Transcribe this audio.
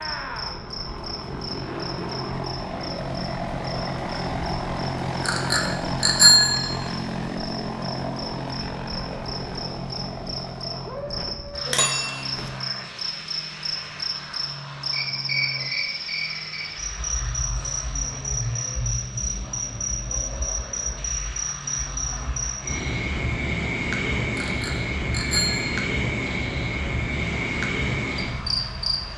(no speech)